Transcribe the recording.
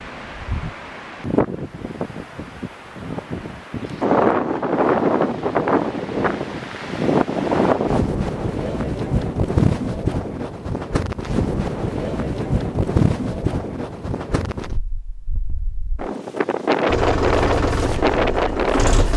(no speech)